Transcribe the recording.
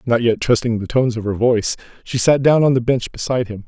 Not yet trusting the tones of her voice, she sat down on the bench beside him.